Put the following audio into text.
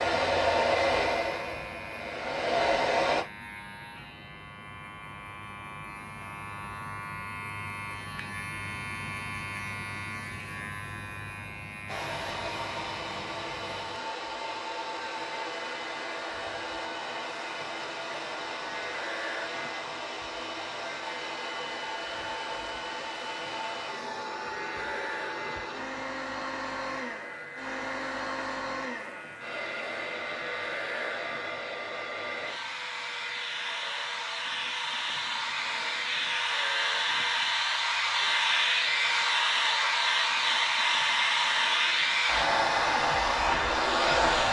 (no speech)